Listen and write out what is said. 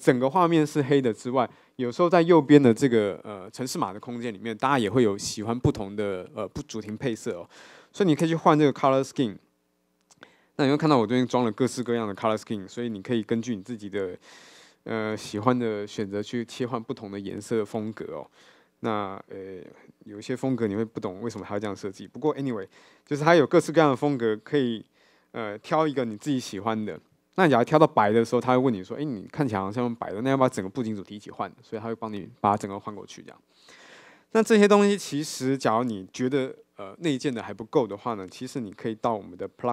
整个画面是黑的之外，有时候在右边的这个程式码的空间里面，大家也会有喜欢不同的主题配色哦，所以你可以去换这个 color scheme。那你会看到我这边装了各式各样的 color scheme， 所以你可以根据你自己的喜欢的选择去切换不同的颜色风格哦。那有一些风格你会不懂为什么还要这样设计，不过 anyway， 就是它有各式各样的风格，可以挑一个你自己喜欢的。那你假如挑到白的时候，他会问你说：“你看起来好像用白的，那要把整个布景主题一起换？”所以他会帮你把整个换过去这样。那这些东西其实，假如你觉得内建的还不够的话呢，其实你可以到我们的 plugin